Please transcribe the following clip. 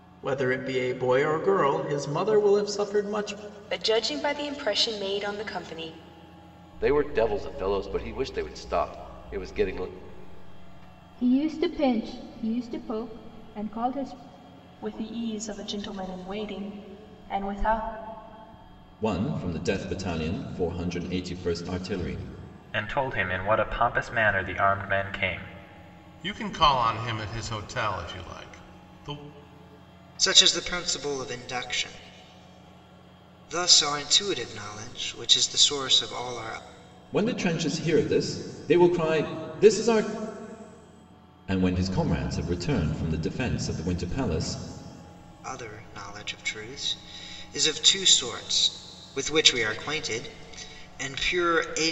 Whether it be a boy or girl, his mother will have suffered much. But judging by the impression made on the company... They were devils of fellows, but he wished they would stop. It was getting... He used to pinch, he used to poke, and called his... With the ease of a gentleman in waiting, and without... One from the Death Battalion, 481st Artillery. And told him in what a pompous manner the armed men came. You can call on him at his hotel if you like. Such is the principle of induction. Thus our intuitive knowledge, which is the source of all our... When the trenches hear this, they will cry, "This is our..." And when his comrades have returned from the defense of the Winter Palace... Other knowledge of truths is of two sorts, with which we are acquainted, and pure